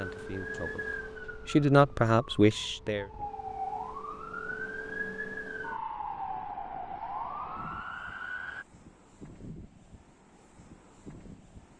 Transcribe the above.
to feel trouble. She did not perhaps wish there.